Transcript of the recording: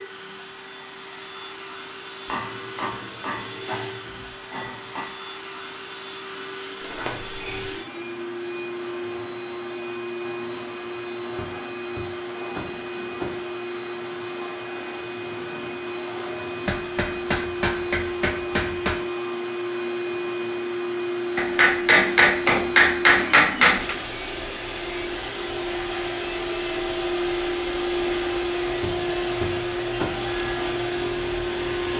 (no speech)